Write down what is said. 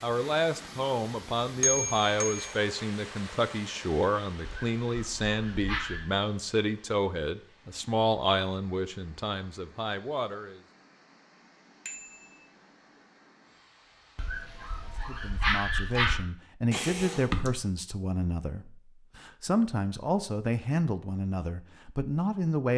Our last home upon the Ohio is facing the Kentucky shore on the cleanly sand beach of Mound City Towhead, a small island which in times of high water is... Taken from observation and exhibited their persons to one another. Sometimes also they handled one another, but not in the way